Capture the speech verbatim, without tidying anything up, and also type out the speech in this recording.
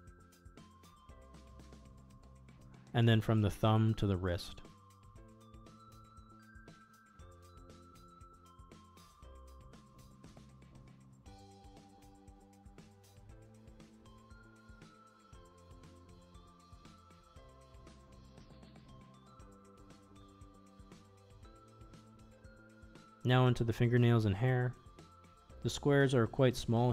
And then from the thumb to the wrist. Now into the fingernails and hair. The squares are quite small